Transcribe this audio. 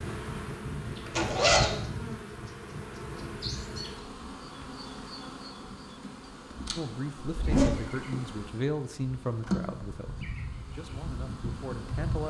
A brief lifting of the curtains which veil the scene from the crowd without. Just long enough to afford a tantalizing